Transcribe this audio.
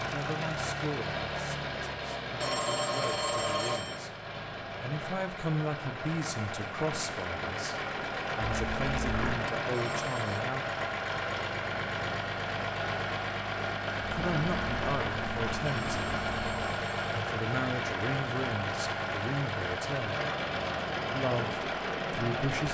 Never mind skill sentences. Words to the ears. And if I have come like a besom to cross spiders, and to cleanse again the old charnel alcohol, could I not be idle for eternity, and for the marriage ring of rings, the ring of the return, love through bushes